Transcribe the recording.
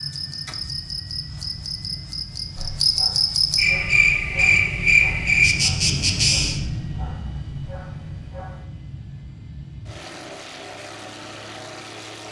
(no speech)